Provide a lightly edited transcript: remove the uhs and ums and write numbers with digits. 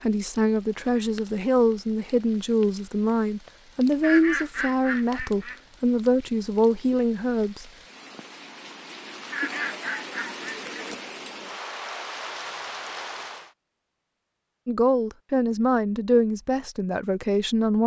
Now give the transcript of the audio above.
And he sang of the treasures of the hills, and the hidden jewels of the mine, and the veins of fire and metal, and the virtues of all healing herbs. Gold turned his mind to doing his best in that vocation on